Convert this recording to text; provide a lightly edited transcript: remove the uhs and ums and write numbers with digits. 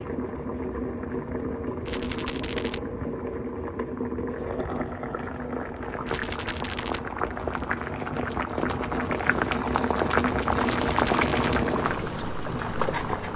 (no speech)